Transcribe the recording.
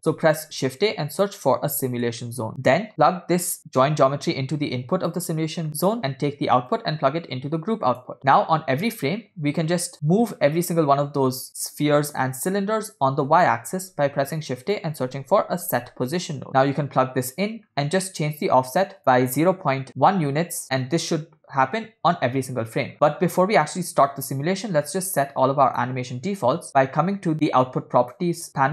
So press Shift A and search for a simulation zone. Then plug this joint geometry into the input of the simulation zone and take the output and plug it into the group output. Now on every frame, we can just move every single one of those spheres and cylinders on the y-axis by pressing Shift A and searching for a set position node. Now you can plug this in and just change the offset by 0.1 units, and this should happen on every single frame. But before we actually start the simulation, let's just set all of our animation defaults by coming to the output properties panel